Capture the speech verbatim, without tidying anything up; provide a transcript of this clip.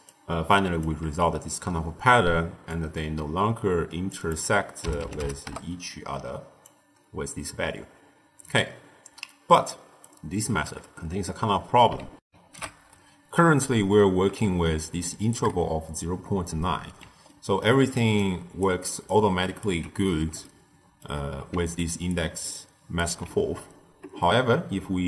uh, finally we resolve this kind of a pattern, and they no longer intersect uh, with each other with this value. Okay, but this method contains a kind of problem. Currently, we're working with this integral of zero point nine. So everything works automatically good uh, with this index mask fourth. However, if we